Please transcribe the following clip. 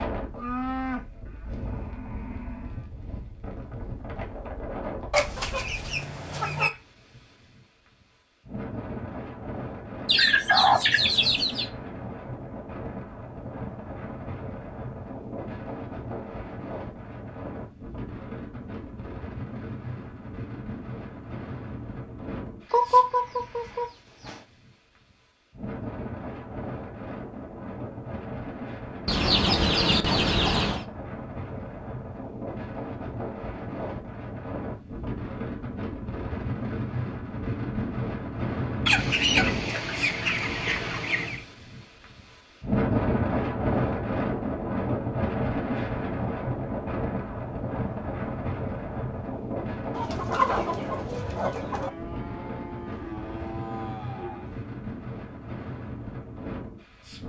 (no speech)